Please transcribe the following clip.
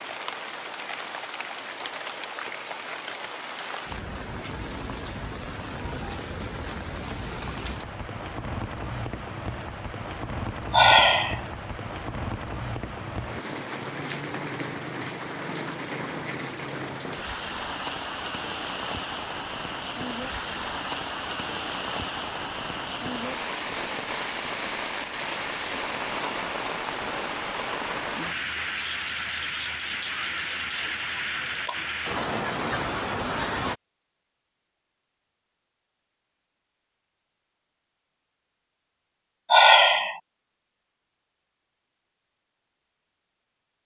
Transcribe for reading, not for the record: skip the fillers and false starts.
(no speech)